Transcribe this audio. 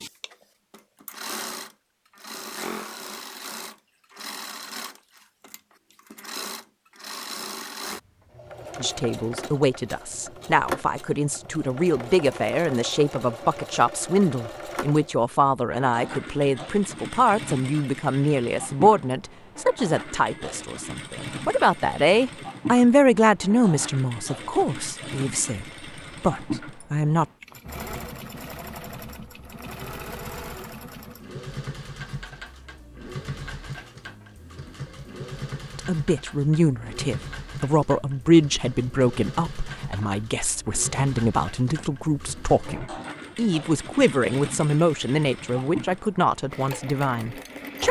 Tables awaited us. Now, if I could institute a real big affair in the shape of a bucket shop swindle, in which your father and I could play the principal parts and you become merely a subordinate, such as a typist or something. What about that, eh? I am very glad to know, Mr. Moss, of course, Eve said. But I am not... a bit remunerative. The rubber of bridge had been broken up, and my guests were standing about in little groups talking. Eve was quivering with some emotion, the nature of which I could not at once divine.